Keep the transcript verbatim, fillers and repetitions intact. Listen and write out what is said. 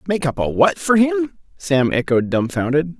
Make up a what for him? Sam echoed, dumbfounded.